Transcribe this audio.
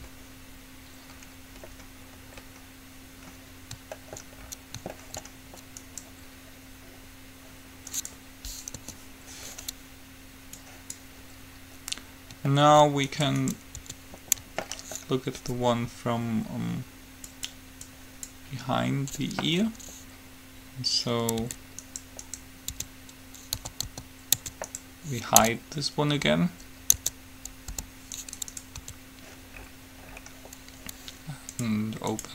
Now we can look at the one from behind the ear. So we hide this one again. And open